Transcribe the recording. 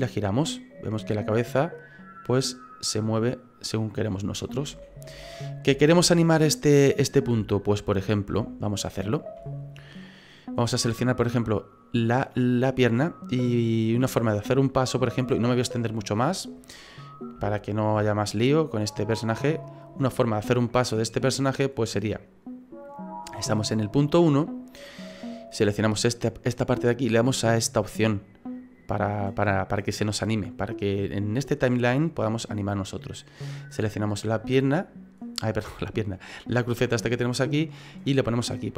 la giramos. Vemos que la cabeza pues se mueve según queremos nosotros. ¿Que queremos animar este punto? Pues por ejemplo, vamos a hacerlo. Vamos a seleccionar, por ejemplo, la pierna, y una forma de hacer un paso, por ejemplo, y no me voy a extender mucho más para que no haya más lío con este personaje. Una forma de hacer un paso de este personaje pues sería, estamos en el punto 1, seleccionamos esta parte de aquí y le damos a esta opción para que se nos anime, para que en este timeline podamos animar nosotros. Seleccionamos la pierna, la cruceta esta que tenemos aquí y le ponemos aquí.